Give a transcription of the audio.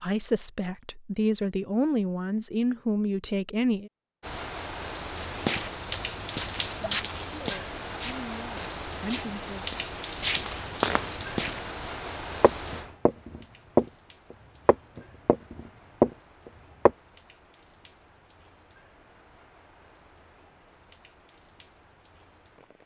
I suspect these are the only ones in whom you take any.